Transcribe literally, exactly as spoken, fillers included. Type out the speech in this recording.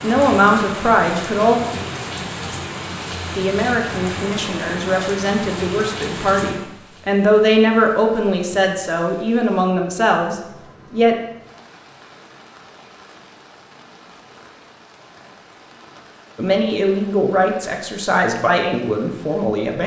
No amount of pride could alter. The American commissioners represented the worsted party, and though they never openly said so, even among themselves, yet many illegal rights exercised by England formally abandoned.